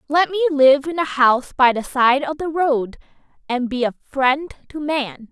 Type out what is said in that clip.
Let me live in a house by the side of the road and be a friend to man.